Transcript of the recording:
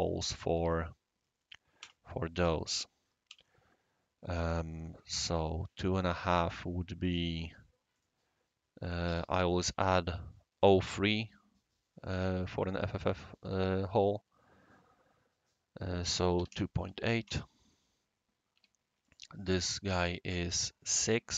goals for those. So 2.5 would be, I always add 0.3 for an FFF hole. So 2.8. This guy is 6.